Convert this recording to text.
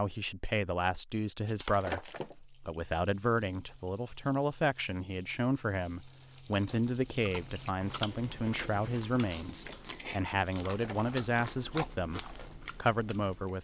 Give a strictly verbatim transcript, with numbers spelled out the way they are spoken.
he should pay the last dues to his brother, but without adverting to the little fraternal affection he had shown for him, went into the cave to find something to enshroud his remains, and having loaded one of his asses with them, covered them over with